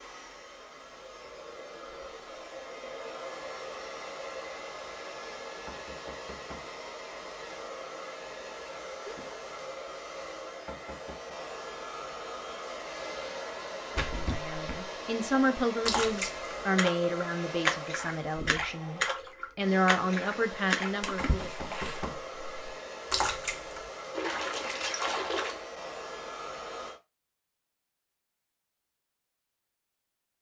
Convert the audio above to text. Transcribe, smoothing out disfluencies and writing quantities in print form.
In summer, pilgrimages are made around the base of the summit elevation, and there are on the upward path a number of beautiful.